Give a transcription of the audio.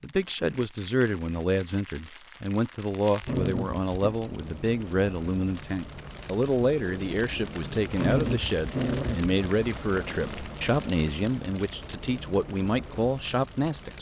The big shed was deserted when the lads entered, and went to the loft where they were on a level with the big red aluminum tank. A little later the airship was taken out of the shed and made ready for a trip. Shopnasium in which to teach what we might call shopnastics.